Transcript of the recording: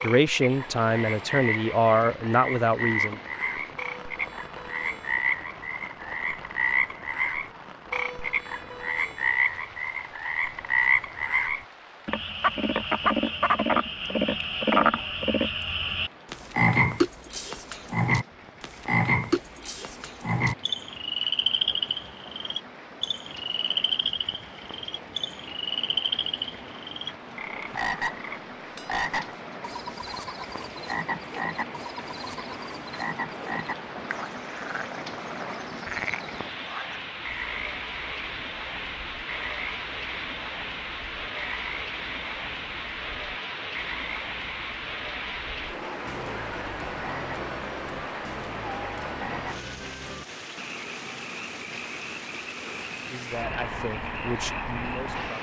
Duration, time, and eternity are not without reason. Is that I think, which most